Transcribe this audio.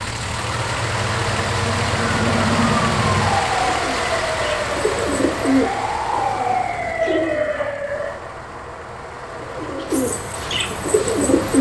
(no speech)